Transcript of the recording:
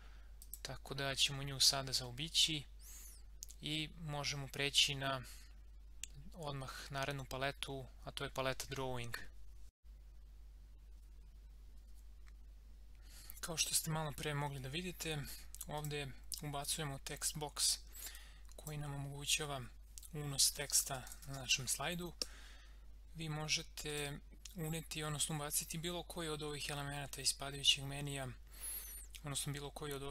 Tako da ćemo nju sada zaobići i možemo preći na odmah narednu paletu, a to je paleta Drawing. Kao što ste malo pre mogli da vidite, ovdje ubacujemo text box koji nam omogućava unos teksta na našem slajdu. Vi možete uneti, odnosno ubaciti bilo koji od ovih elemenata iz padajućeg menija, odnosno bilo koji od